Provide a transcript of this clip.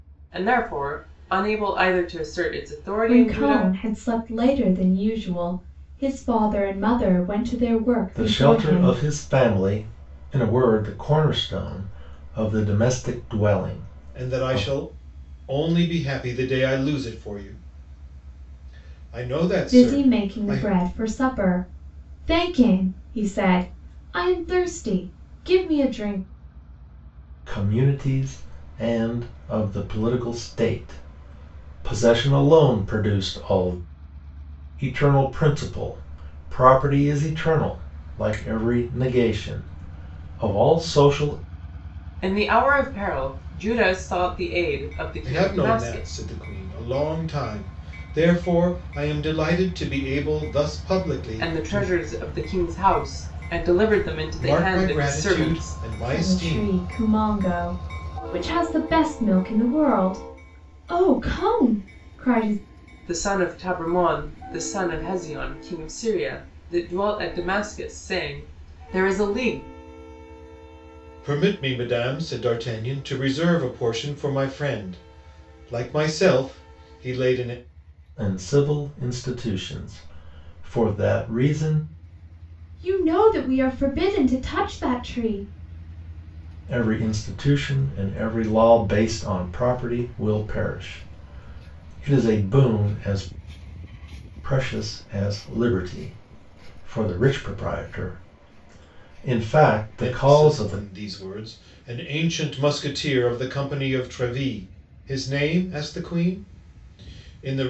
and therefore unable either to assert its authority in Judah. When Cohen had slept later than usual, his father and mother went to their work. The shelter of his family, in a word, the cornerstone of the domestic dwelling. And that I shall only be happy the day I lose it for you. I know that, sir. Busy making the bread for supper. "Thanking," he said. "I am thirsty. Give me a drink." Communities and of the political state. Possession alone produced all. Eternal principle. Property is eternal, like every negation of all social. In the hour of peril, Judah sought the aid of the king of Damascus. "I have known that," said the queen, "a long time. Therefore I am delighted to be able thus publicly and the treasures of the king's house, and delivered them into the hand of his servants and my esteem. Tree, Kumongo, which has the best milk in the world." "Oh, come!" cried the son of Tabrimon, the son of Hezion, king of Syria, that dwelt at Damascus, saying, "There is a league." "Permit me, madame," said D'Artagnan, "to reserve a portion for my friend. Like myself, he laid in it." And civil institutions. For that reason, "You know that we are forbidden to touch that tree." Every institution and every law based on property will perish. It is a boon as precious as liberty for the rich proprietor. In fact, the cause of these words, an ancient musketeer of the Company of Tréville. "His name?" asked the queen. "In the